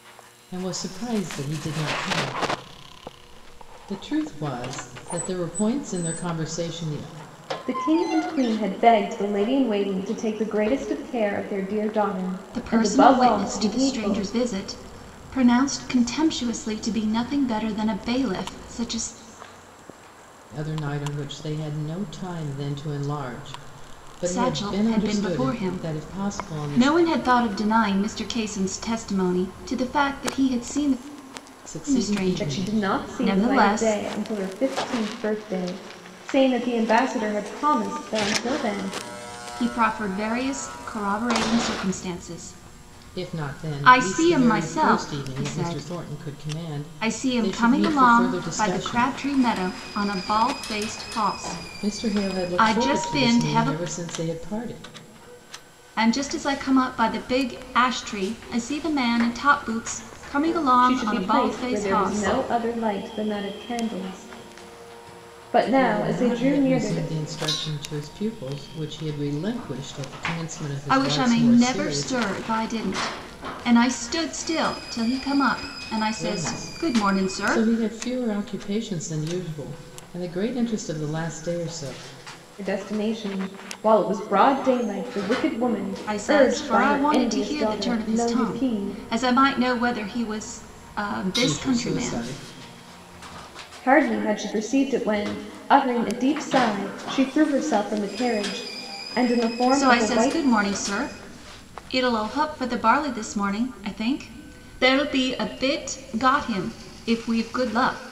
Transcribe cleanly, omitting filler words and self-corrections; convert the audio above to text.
and was surprised that he did not come. The truth was that there were points in their conversation. The king and queen had begged the lady-in-waiting to take the greatest of care of their dear daughter, the personal witness to the stranger's visit, pronounced contemptuously to be nothing better than a bailiff, such as other night on which they had no time then to enlarge. But Satchel had been before him. That if possible, no one had thought of denying Mr. Casson's testimony to the fact that he had seen the stranger. That she did not see the light of day until her 15th birthday, saying that the ambassador had promised that until then. He proffered various corroborating circumstances. If not then, I see him myself, he said. Mr. Thornton could command. I see him coming along by the Crabtree Meadow on a bald-faced horse. Mr. Hale had looked forward to this meeting ever since they had parted. And just as I come up by the big ash tree, I see the man in top boots coming along on a bald-faced horse. There was no other light than that of candles. But now, as they drew near the instruction to his pupils, which he had relinquished at the commencement of his I wish I may never stir if I didn't. And I stood still till he come up, and I says, "Good morning, sir." So he had fewer occupations than usual, and the great interest of the last day or so. Their destination, while it was broad daylight, the wicked woman, I says, for I wanted to hear the turn of his tongue, as I might know whether he was this countryman. Hardly had she perceived it when, uttering a deep sigh, she threw herself from the carriage, and in the form of a white... So I says, "Good morning, sir. It'll all up for the barley this morning, I think. There'll be a bit got him, if we've good luck."